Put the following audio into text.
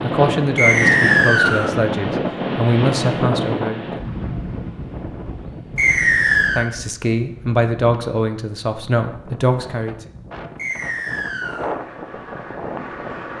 I caution the drivers to keep close to their sledges, and we must have passed over. Thanks to Ski, and by the dogs owing to the soft snow, the dogs carried